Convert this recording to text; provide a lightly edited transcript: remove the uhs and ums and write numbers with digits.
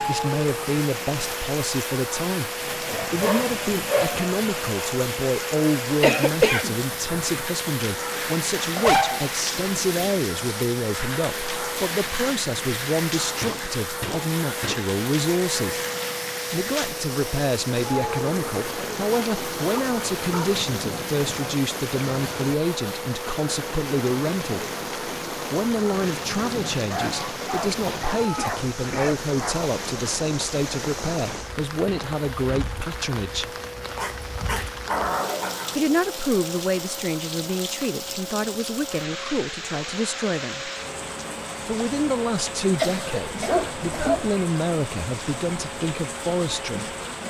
This may have been the best policy for the time. It would not have been economical to employ old world methods of intensive husbandry when such rich, extensive areas were being opened up, but the process was one destructive of natural resources. Neglect of repairs may be economical, however, when outer conditions have first reduced the demand for the agent and consequently the rental. When the line of travel changes, it does not pay to keep an old hotel up to the same state of repair as when it had a great patronage. He did not approve the way the strangers were being treated and thought it was wicked and cruel to try to destroy them. But within the last 2 decades, the people in America have begun to think of forestry